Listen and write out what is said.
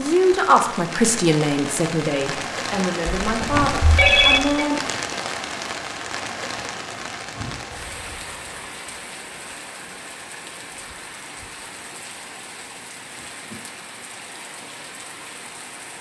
I presume to ask my Christian name the second day, and remember my father, and then...